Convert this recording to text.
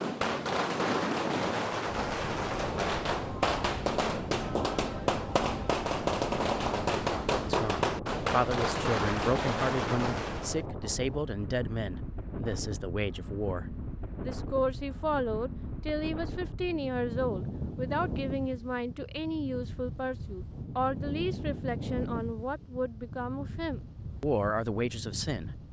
Fatherless children, broken-hearted women, sick, disabled, and dead men. This is the wage of war. This course he followed till he was 15 years old, without giving his mind to any useful pursuit, or the least reflection on what would become of him. War are the wages of sin.